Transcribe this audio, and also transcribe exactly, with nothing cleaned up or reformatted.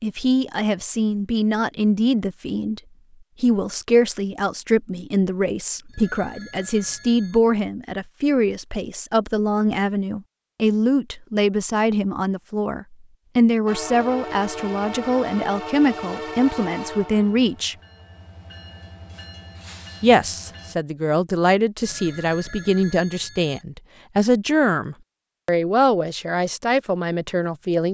If he I have seen be not indeed the fiend, he will scarcely outstrip me in the race," he cried, as his steed bore him at a furious pace up the long avenue. A lute lay beside him on the floor, and there were several astrological and alchemical implements within reach. "Yes," said the girl, delighted to see that I was beginning to understand. "As a germ." "Very well, Wisher. I stifle my maternal feeling